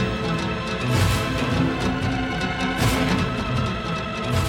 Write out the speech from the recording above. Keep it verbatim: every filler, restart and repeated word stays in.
(no speech)